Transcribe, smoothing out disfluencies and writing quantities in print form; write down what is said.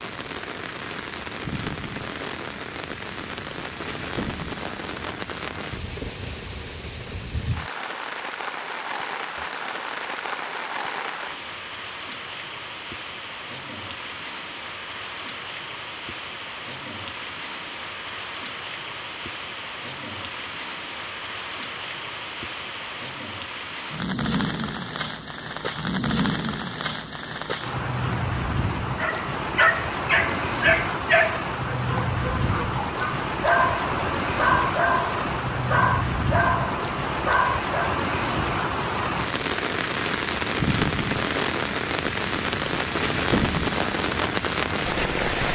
(no speech)